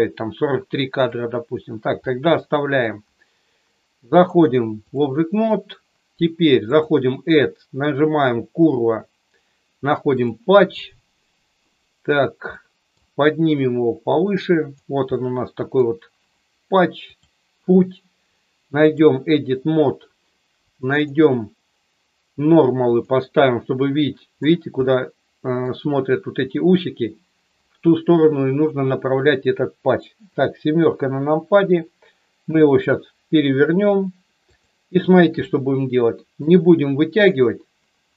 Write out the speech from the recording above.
там 43 кадра, допустим. Так, тогда оставляем. Заходим в Object Mode. Теперь заходим Add, нажимаем Curve, находим Patch. Так, поднимем его повыше. Вот он у нас такой вот патч, путь. Найдем Edit Mode, найдем Normal и поставим, чтобы видеть. Видите, куда смотрят вот эти усики. В ту сторону и нужно направлять этот патч. Так, 7 на нампаде. Мы его сейчас перевернем. И смотрите, что будем делать. Не будем вытягивать.